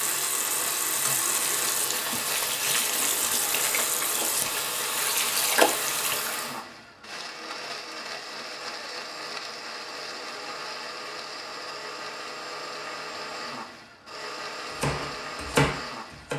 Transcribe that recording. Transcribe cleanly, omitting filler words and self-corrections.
(no speech)